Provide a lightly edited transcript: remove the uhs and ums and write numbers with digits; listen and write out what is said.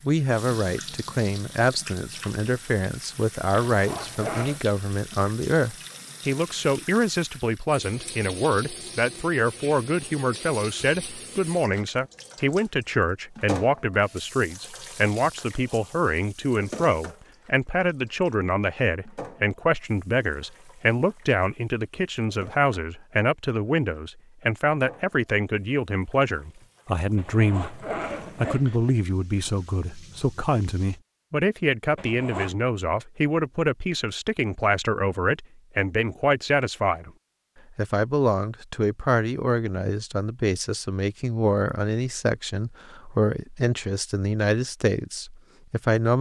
We have a right to claim abstinence from interference with our rights from any government on the earth. He looked so irresistibly pleasant, in a word, that 3 or 4 good-humored fellows said, "Good morning, sir." He went to church and walked about the streets, and watched the people hurrying to and fro, and patted the children on the head, and questioned beggars, and looked down into the kitchens of houses and up to the windows, and found that everything could yield him pleasure. I hadn't dreamed. I couldn't believe you would be so good, so kind to me. But if he had cut the end of his nose off, he would have put a piece of sticking plaster over it, and been quite satisfied. If I belonged to a party organized on the basis of making war on any section or interest in the United States, if I